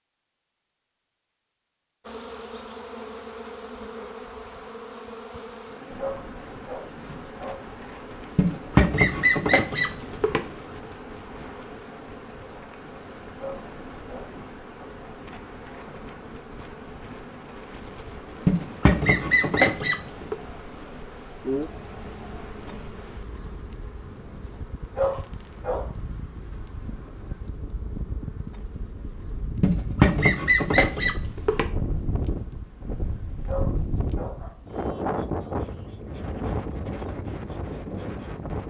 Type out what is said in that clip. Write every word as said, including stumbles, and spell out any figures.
(no speech)